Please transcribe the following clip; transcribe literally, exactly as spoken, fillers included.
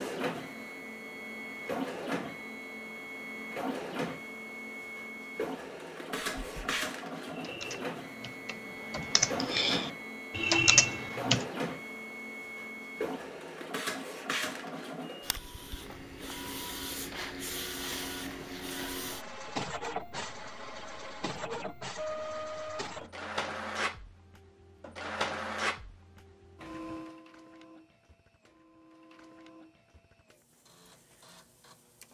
(no speech)